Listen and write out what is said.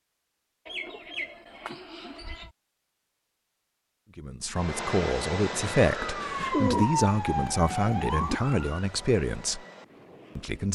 Arguments from its cause or its effect, and these arguments are founded entirely on experience.